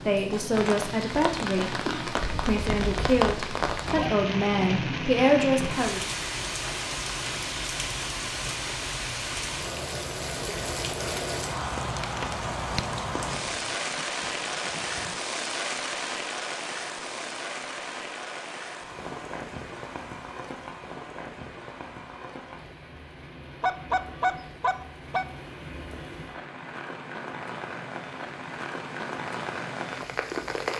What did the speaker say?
The soldiers at the battery. Prince Andrew killed. That old man. Pierre just hurried.